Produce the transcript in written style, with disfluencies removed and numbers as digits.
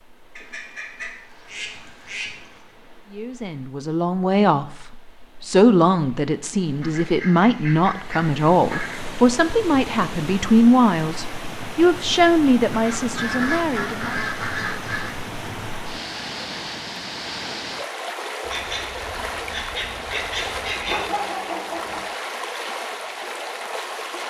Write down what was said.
Year's End was a long way off, so long that it seemed as if it might not come at all, or something might happen between whiles. You have shown me that my sisters are married.